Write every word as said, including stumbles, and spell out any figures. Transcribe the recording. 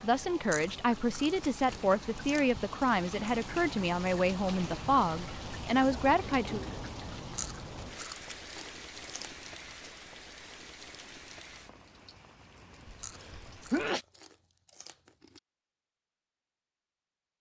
Thus encouraged, I proceeded to set forth the theory of the crime as it had occurred to me on my way home in the fog, and I was gratified to...